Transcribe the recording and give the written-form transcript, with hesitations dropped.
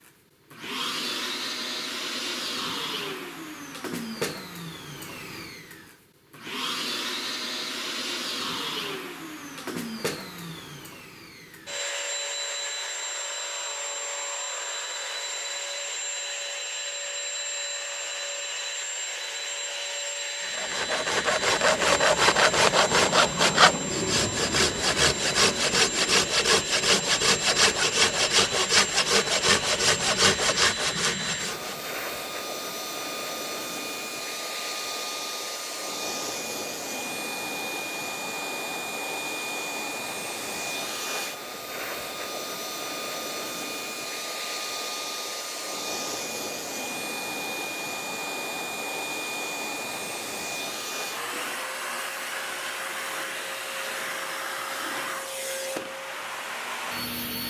(no speech)